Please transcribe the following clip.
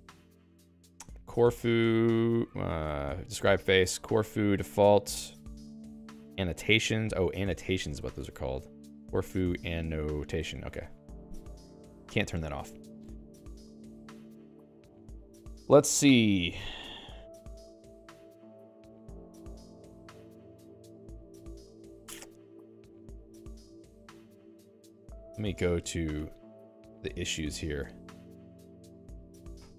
Corfu, describe face, Corfu default, annotations. Oh, annotations is what those are called. Corfu annotation, okay. Can't turn that off. Let's see. Let me go to the issues here.